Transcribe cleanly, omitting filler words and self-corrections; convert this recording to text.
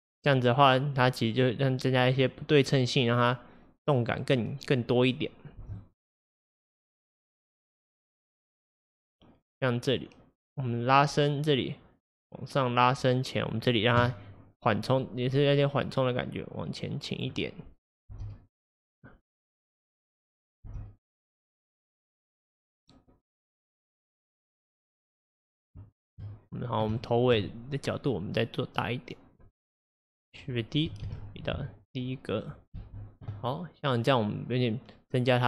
这样子的话，它其实就让增加一些不对称性，让它动感更多一点。像这里，我们拉伸这里往上拉伸前，我们这里让它缓冲，也是有点缓冲的感觉，往前倾一点。好，我们头尾的角度我们再做大一点，Shift D 回到第一格。好像这样，我们有点增加它